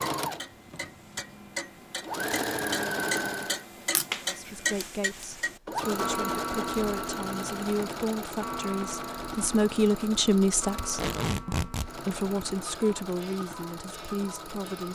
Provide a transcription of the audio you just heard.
These great gates, through which one could procure at times a view of gaunt factories and smoky-looking chimney stacks. And for what inscrutable reason it has pleased Providence